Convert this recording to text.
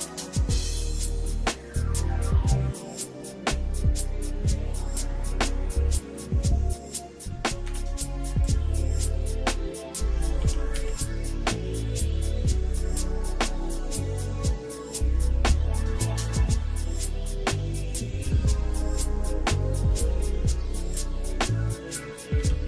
(no speech)